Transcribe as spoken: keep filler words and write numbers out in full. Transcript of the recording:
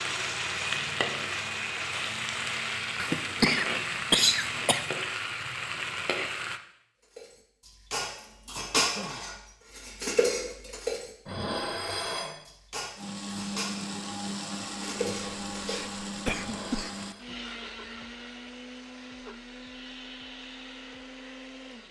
(no speech)